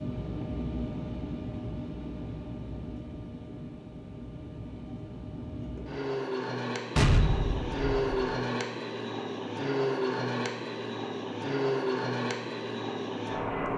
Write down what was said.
(no speech)